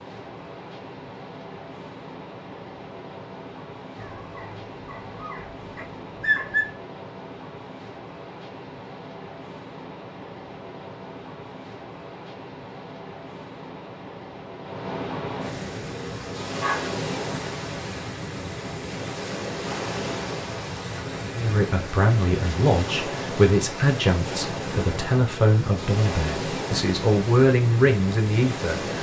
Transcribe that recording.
At Bramley and Lodge with its adjuncts for the telephone of Bombay. You see, it's all whirling rings in the ether.